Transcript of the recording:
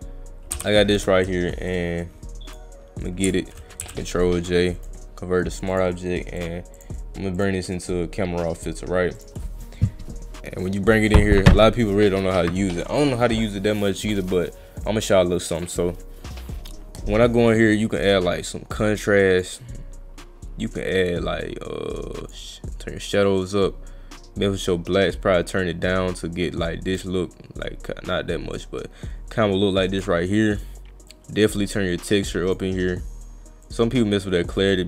I got this right here, and I'm gonna get it, Control J, convert to smart object, and I'm gonna bring this into a camera raw filter, right? And when you bring it in here, a lot of people really don't know how to use it. I don't know how to use it that much either, but I'm gonna show you a little something. So when I go in here, you can add like some contrast. You can add like turn your shadows up. Maybe show blacks, probably turn it down to get like this look, like not that much, but kind of look like this right here. Definitely turn your texture up in here. Some people mess with that clarity